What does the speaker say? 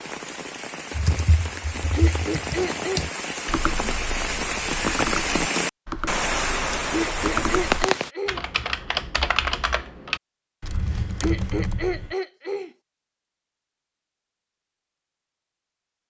(no speech)